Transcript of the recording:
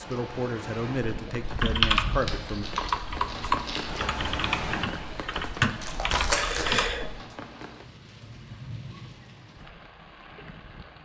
Hospital porters had omitted to take the dead man's carpet from